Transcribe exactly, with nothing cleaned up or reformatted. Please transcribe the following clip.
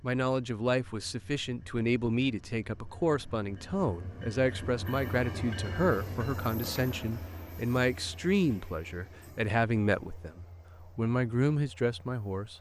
My knowledge of life was sufficient to enable me to take up a corresponding tone as I expressed my gratitude to her for her condescension and my extreme pleasure at having met with them. When my groom has dressed my horse,